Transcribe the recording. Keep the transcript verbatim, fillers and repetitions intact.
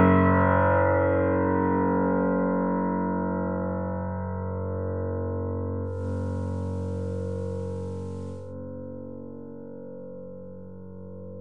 (no speech)